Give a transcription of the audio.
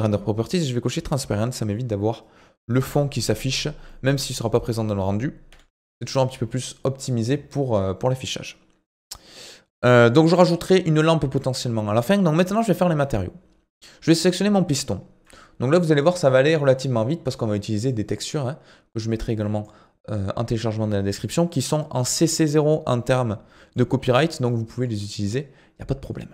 Render Properties, je vais cocher Transparent, ça m'évite d'avoir le fond qui s'affiche, même s'il ne sera pas présent dans le rendu. C'est toujours un petit peu plus optimisé pour l'affichage. Donc je rajouterai une lampe potentiellement à la fin. Donc maintenant je vais faire les matériaux. Je vais sélectionner mon piston. Donc là vous allez voir ça va aller relativement vite parce qu'on va utiliser des textures hein, que je mettrai également en téléchargement dans la description qui sont en CC0 en termes de copyright. Donc vous pouvez les utiliser, il n'y a pas de problème.